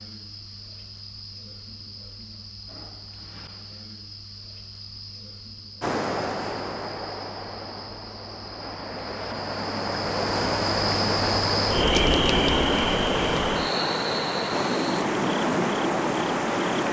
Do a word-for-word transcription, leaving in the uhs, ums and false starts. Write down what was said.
(no speech)